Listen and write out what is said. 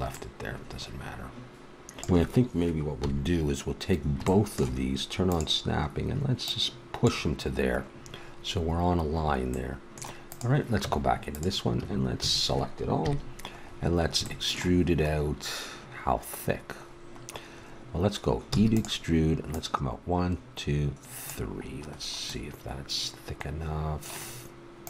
left it there. It doesn't matter. Well, I think maybe what we'll do is we'll take both of these, turn on snapping, and let's just push them to there. So we're on a line there. All right, let's go back into this one and let's select it all. And let's extrude it out. How thick? Well, let's go E to extrude, and let's come out 1, 2, 3. Let's see if that's thick enough.